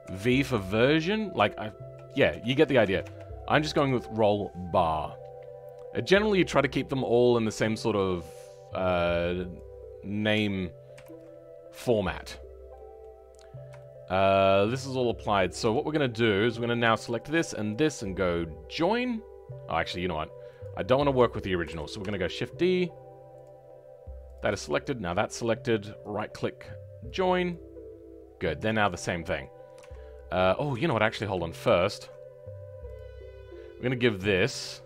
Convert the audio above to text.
V for version? Like, yeah, you get the idea. I'm just going with roll bar. Generally, you try to keep them all in the same sort of name format. This is all applied. So what we're going to do is we're going to now select this and go join. Oh, actually, you know what? I don't want to work with the original, so we're going to go Shift-D. That is selected. Now that's selected. Right-click, join. Good. They're now the same thing. Oh, you know what? Actually, hold on. First, we're going to give this